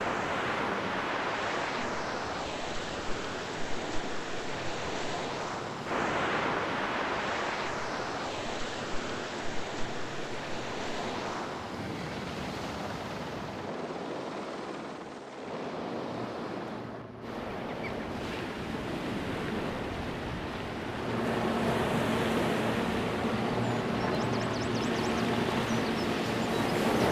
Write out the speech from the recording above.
(no speech)